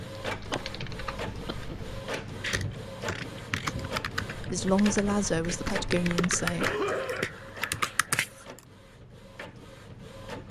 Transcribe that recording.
As long as a lazo, as the Patagonians say.